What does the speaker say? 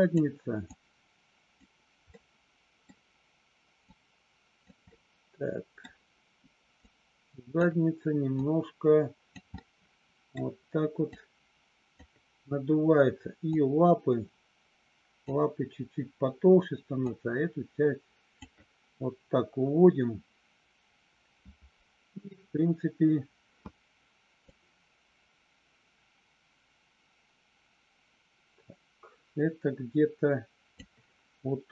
Задница. Так. Задница немножко вот так вот надувается. И лапы чуть-чуть потолще становятся, а эту часть вот так уводим. И, в принципе, это где-то вот